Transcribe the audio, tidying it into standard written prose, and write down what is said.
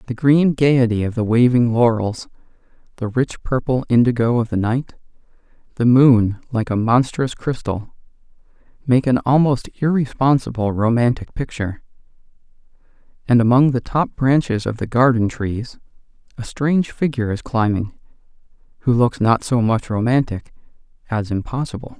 The green gaiety of the waving laurels, the rich purple indigo of the night, the moon like a monstrous crystal, make an almost irresponsible romantic picture. And among the top branches of the garden trees, a strange figure is climbing, who looks not so much romantic as impossible.